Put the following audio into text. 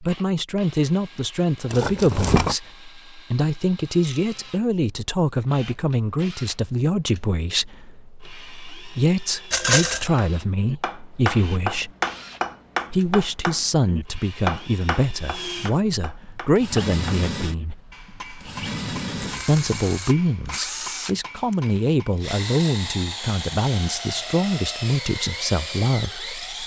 But my strength is not the strength of the bigger boys, and I think it is yet early to talk of my becoming greatest of the Ojibways. Yet make trial of me, if you wish." He wished his son to become even better, wiser, greater than he had been. Sensible beings is commonly able alone to counterbalance the strongest motives of self-love.